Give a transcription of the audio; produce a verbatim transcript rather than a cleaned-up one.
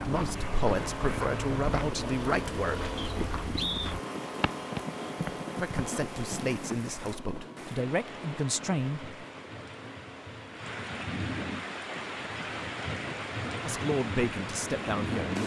Most poets prefer to rub out the right word. For consent to slates in this houseboat. To direct and constrain. Ask Lord Bacon to step down here.